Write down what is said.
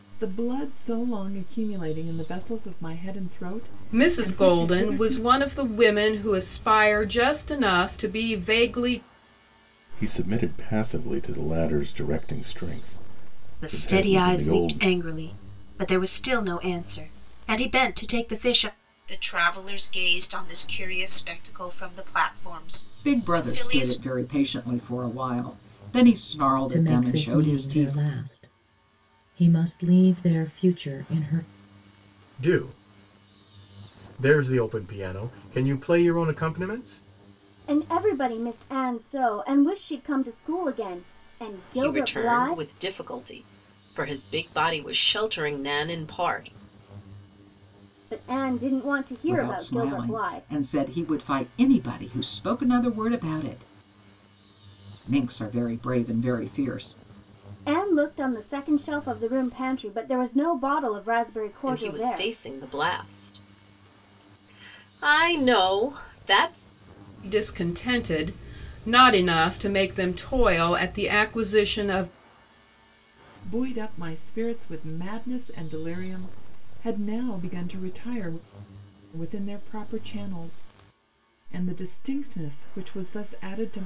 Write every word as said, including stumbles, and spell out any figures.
the blood so long accumulating in the vessels of my head and throat. Missus Golden was one of the women who aspire just enough to be vaguely... He submitted passively to the ladder's directing strength. The steady eyes leaped angrily, but there was still no answer, and he bent to take the fish up. The travelers gazed on this curious spectacle from the platforms. Big Brother Phileas stood it very patiently for a while. Then he snarled at them and showed his teeth. Last, he must leave their future in her. Do. There's the open piano. Can you play your own accompaniments? And everybody missed Anne so, and wished she'd come to school again. And Gilbert He returned Blythe? with difficulty, for his big body was sheltering Nan in part. But Anne didn't want to hear about Gilbert Blythe, and said he would fight anybody who spoke another word about it. Minks are very brave and very fierce. Anne looked on the second shelf of the room pantry, but there was no bottle of raspberry cordial there. And he was there. facing the blast. I know, that's discontented, not enough to make them toil at the acquisition of... Buoyed up my spirits with madness and delirium, had now begun to retire within their proper channels, and the distinctness which was thus added to